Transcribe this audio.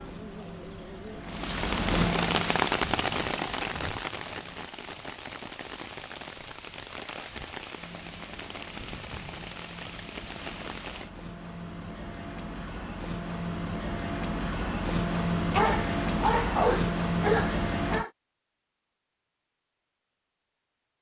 (no speech)